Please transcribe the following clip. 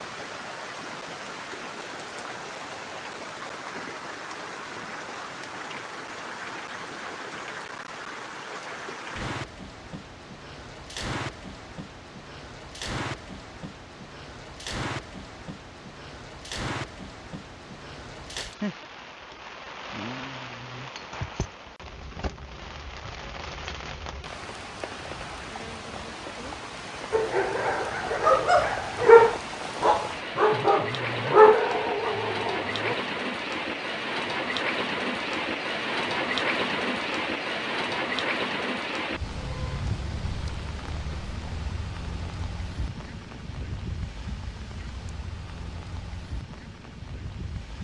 (no speech)